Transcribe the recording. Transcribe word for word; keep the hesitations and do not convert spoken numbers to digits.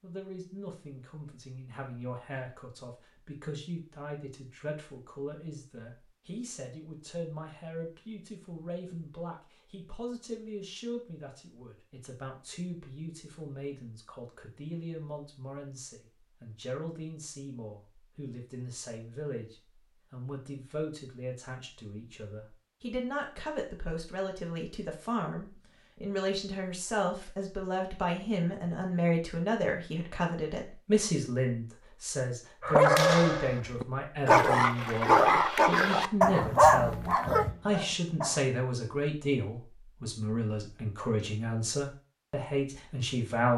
But there is nothing comforting in having your hair cut off because you dyed it a dreadful colour, is there? He said it would turn my hair a beautiful raven black. He positively assured me that it would. It's about two beautiful maidens called Cordelia Montmorency and Geraldine Seymour, who lived in the same village and were devotedly attached to each other. He did not covet the post relatively to the farm. In relation to herself, as beloved by him and unmarried to another, he had coveted it. Missus Lynde says there is no danger of my ever being one, but you can never tell. I shouldn't say there was a great deal, was Marilla's encouraging answer. Hate, and she vowed